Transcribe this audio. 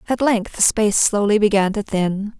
At length the space slowly began to thin,